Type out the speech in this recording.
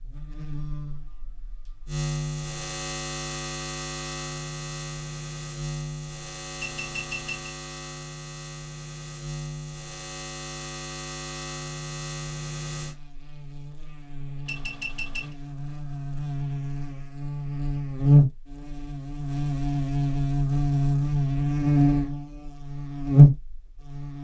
(no speech)